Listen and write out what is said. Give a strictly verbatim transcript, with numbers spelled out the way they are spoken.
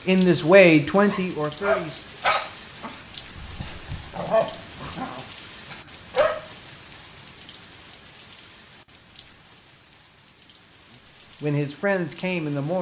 in this way twenty or thirty. When his friends came in the morning,